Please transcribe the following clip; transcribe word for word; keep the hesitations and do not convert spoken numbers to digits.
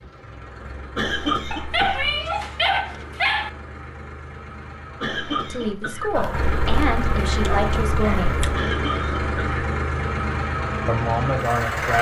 to leave the school, and if she liked her schoolmates. The moment on a